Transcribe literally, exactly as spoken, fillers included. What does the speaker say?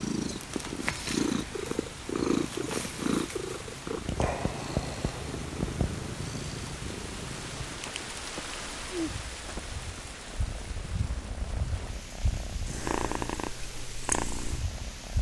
(no speech)